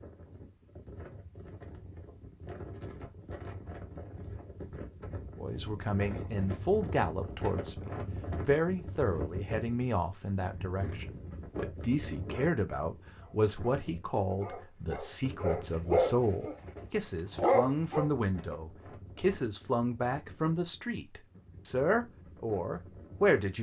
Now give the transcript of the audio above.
Boys were coming in full gallop towards me, very thoroughly heading me off in that direction. What DC cared about was what he called the secrets of the soul. Kisses flung from the window, kisses flung back from the street. "Sir?" or "Where did you